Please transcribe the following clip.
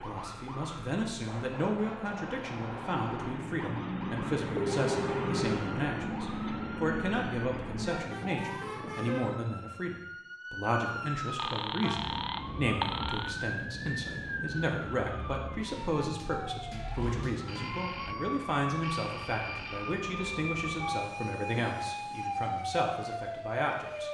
philosophy must then assume that no real contradiction will be found between freedom and physical necessity of the same human actions, for it cannot give up a conception of nature any more than that of freedom. The logical interest of reasoning, namely to extend its insight, is never direct, but presupposes purposes for which reason is employed, and really finds in himself a faculty by which he distinguishes himself from everything else, even from himself as affected by objects.